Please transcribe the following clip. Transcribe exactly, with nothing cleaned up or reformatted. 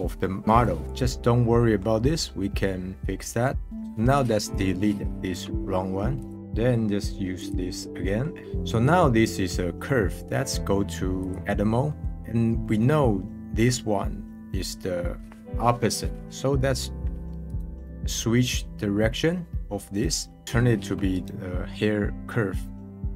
of the model. Just don't worry about this, we can fix that. Now let's delete this wrong one, then just use this again. So now this is a curve. Let's go to Animal, and we know this one is the opposite, so let's switch direction of this, turn it to be the hair curve.